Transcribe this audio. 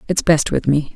It's best with me.